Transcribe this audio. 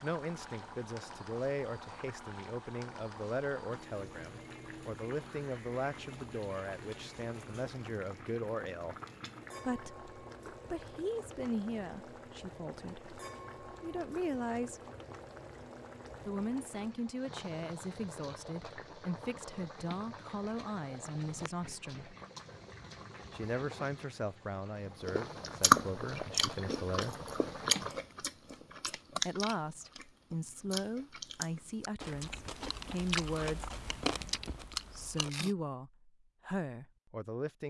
No instinct bids us to delay or to hasten the opening of the letter or telegram, or the lifting of the latch of the door at which stands the messenger of good or ill. But he's been here, she faltered. You don't realize... The woman sank into a chair as if exhausted, and fixed her dark, hollow eyes on Mrs. Ostrom. She never signs herself, Brown, I observed, said Clover, as she finished the letter. At last, in slow, icy utterance, came the words, "So you are her." Or the lifting